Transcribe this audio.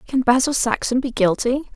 Can Basil Saxon be guilty?